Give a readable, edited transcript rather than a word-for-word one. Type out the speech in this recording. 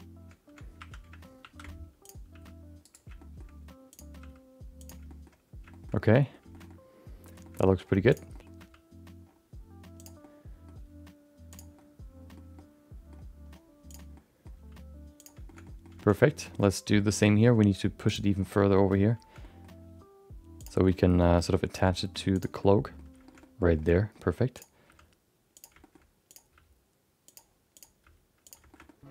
Okay, that looks pretty good. Perfect. Let's do the same here. We need to push it even further over here, so we can sort of attach it to the cloak right there. Perfect.